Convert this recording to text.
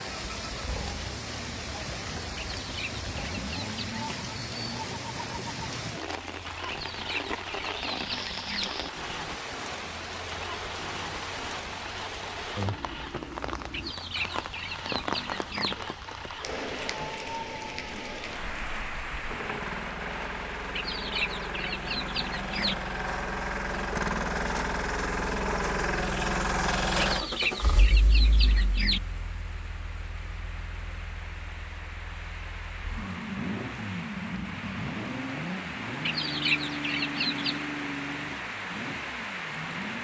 (no speech)